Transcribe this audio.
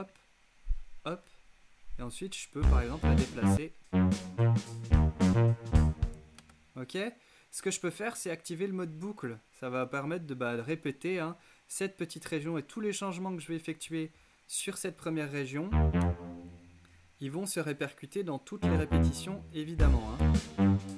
hop, hop, et ensuite je peux par exemple la déplacer. Ok, ce que je peux faire, c'est activer le mode boucle. Ça va permettre de répéter hein, cette petite région et tous les changements que je vais effectuer sur cette première région, ils vont se répercuter dans toutes les répétitions évidemment. Hein.